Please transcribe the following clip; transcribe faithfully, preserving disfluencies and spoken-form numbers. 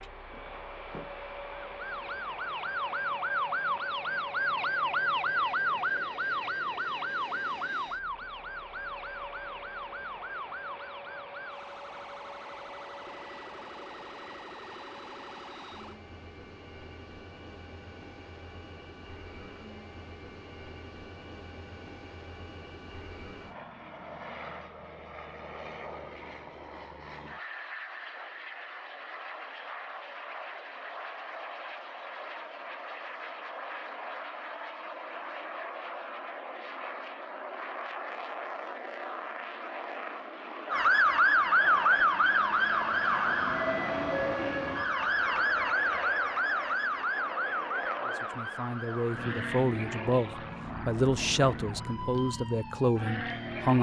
Which may find their way through the foliage above by little shelters composed of their clothing hung